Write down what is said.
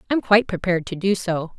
I'm quite prepared to do so.